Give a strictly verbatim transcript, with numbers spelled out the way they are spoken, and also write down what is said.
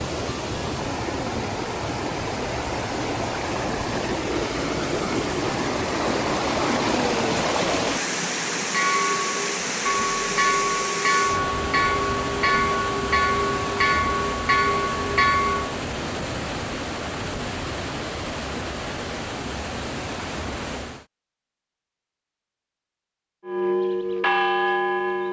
(no speech)